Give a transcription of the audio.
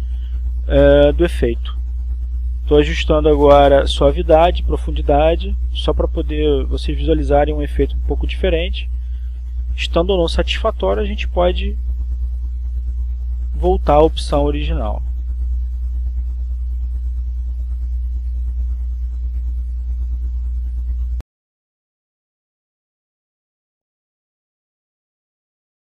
do efeito. Estou ajustando agora suavidade, profundidade, só para poder vocês visualizarem um efeito um pouco diferente. Estando ou não satisfatório, a gente pode voltar à opção original.